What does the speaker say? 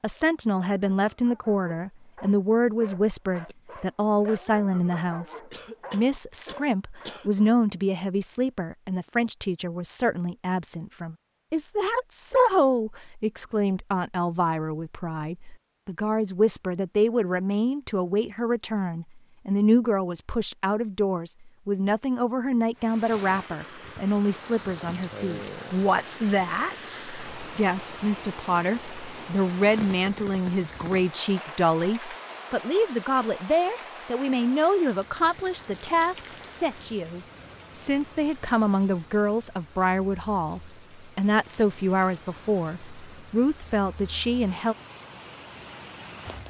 A sentinel had been left in the corridor, and the word was whispered that all was silent in the house. Miss Scrimp was known to be a heavy sleeper, and the French teacher was certainly absent from. "Is that so?" exclaimed Aunt Alvirah with pride. The guards whispered that they would remain to await her return, and the new girl was pushed out of doors with nothing over her nightgown but a wrapper, and only slippers on her feet. "What's that?" gasped Mr. Potter, the red mantling his gray cheek dully. "But leave the goblet there, that we may know you have accomplished the task set you." Since they had come among the girls of Briarwood Hall, and that so few hours before, Ruth felt that she and Helen